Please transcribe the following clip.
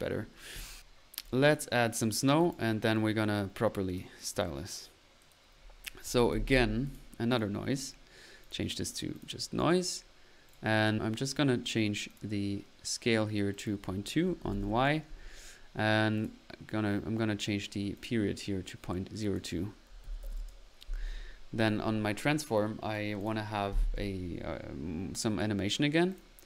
better. Let's add some snow, and then we're gonna properly style this. So again, another noise. Change this to just noise. And I'm just gonna change the scale here to 0.2 on Y. And I'm gonna change the period here to 0.02. Then on my transform, I wanna have some animation again.